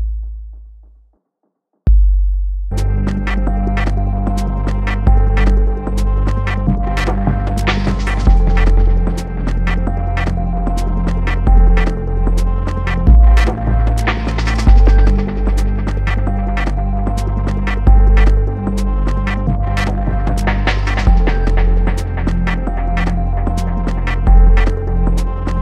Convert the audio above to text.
(no speech)